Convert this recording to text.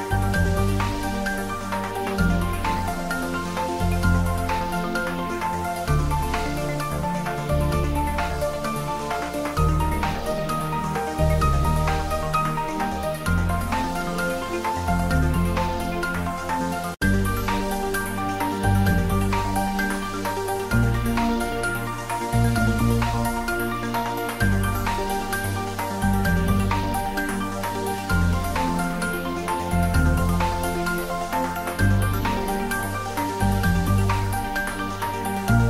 (no speech)